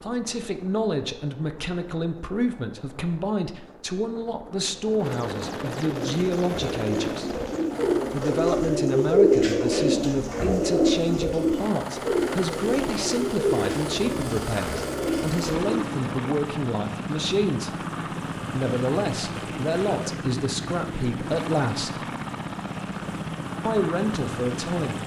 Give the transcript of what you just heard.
Scientific knowledge and mechanical improvement have combined to unlock the storehouses of the geologic ages. The development in America of the system of interchangeable parts has greatly simplified and cheapened repairs and has lengthened the working life of machines. Nevertheless, their lot is the scrap heap at last. High rental for a time